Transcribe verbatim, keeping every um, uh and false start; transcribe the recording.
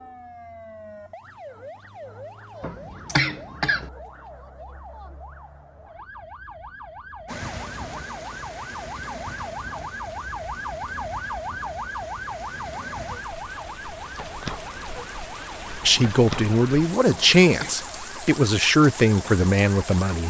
She gulped inwardly. What a chance! It was a sure thing for the man with the money.